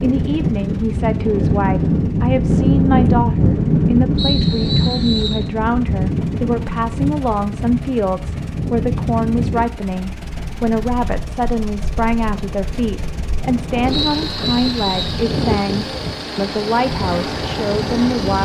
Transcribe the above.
In the evening he said to his wife, "I have seen my daughter. In the place where you told me you had drowned her, they were passing along some fields where the corn was ripening, when a rabbit suddenly sprang out at their feet, and standing on its hind legs it sang, like a lighthouse showed them the wild